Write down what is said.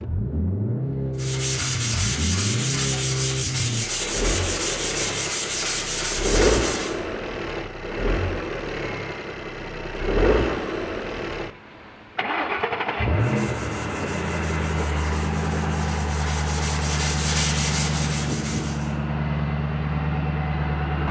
(no speech)